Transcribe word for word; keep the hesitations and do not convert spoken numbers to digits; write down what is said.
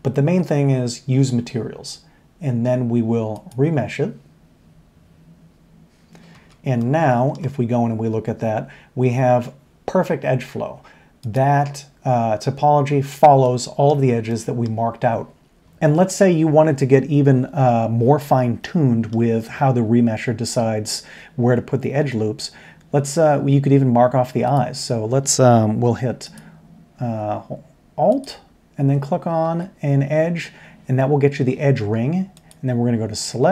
But the main thing is use materials. And then we will remesh it. And now, if we go in and we look at that, we have perfect edge flow. That uh, topology follows all of the edges that we marked out. And let's say you wanted to get even uh, more fine-tuned with how the remesher decides where to put the edge loops. Let's uh, you could even mark off the eyes. So let's um, we'll hit uh, Alt and then click on an edge, and that will get you the edge ring. And then we're going to go to Select.